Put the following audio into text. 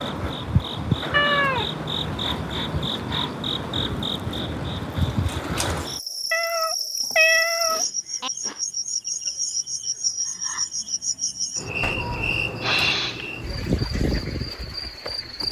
(no speech)